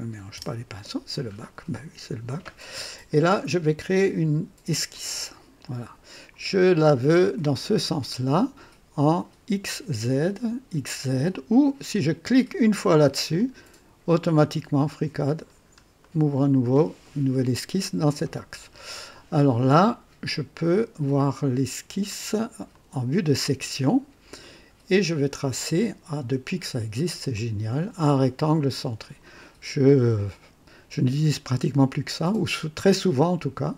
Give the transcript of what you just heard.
ne mélange pas les pinceaux, c'est le bac. Ben oui, c'est le bac. Et là, je vais créer une esquisse. Voilà. Je la veux dans ce sens-là, en XZ, ou si je clique une fois là-dessus, automatiquement FreeCAD m'ouvre à nouveau une nouvelle esquisse dans cet axe. Alors là, je peux voir l'esquisse en vue de section. Et je vais tracer, depuis que ça existe, c'est génial, un rectangle centré. Je n'utilise pratiquement plus que ça, ou très souvent en tout cas.